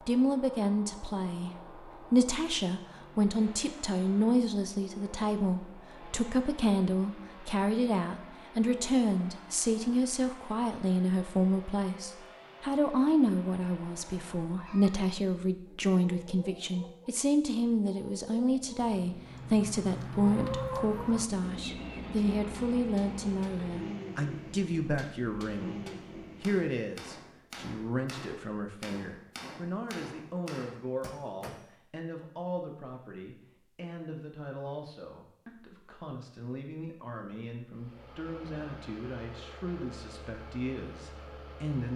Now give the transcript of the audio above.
Dimmler began to play. Natasha went on tiptoe noiselessly to the table, took up a candle, carried it out, and returned, seating herself quietly in her former place. "How do I know what I was before?" Natasha rejoined with conviction. It seemed to him that it was only today, thanks to that buoyant cork moustache, that he had fully learnt to know her. "I give you back your ring. Here it is." She wrenched it from her finger. "Bernard is the owner of Gore Hall, and of all the property, and of the title also. Act of Coniston leaving the army, and from Durham's attitude, I shrewdly suspect he is. And